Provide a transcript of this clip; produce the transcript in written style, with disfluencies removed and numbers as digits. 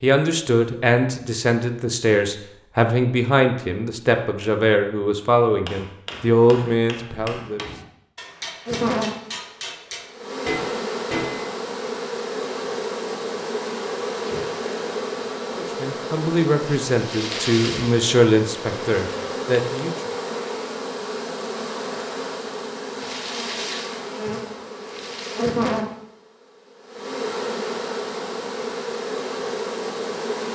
He understood and descended the stairs, having behind him the step of Javert, who was following him. The old man's pallid lips. Humbly represented to Monsieur l'Inspecteur that you...